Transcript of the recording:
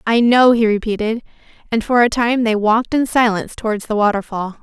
"I know," he repeated, and for a time they walked in silence towards the waterfall.